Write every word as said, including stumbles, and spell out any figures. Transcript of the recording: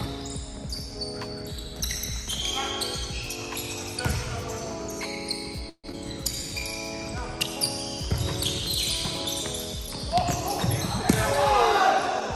(no speech)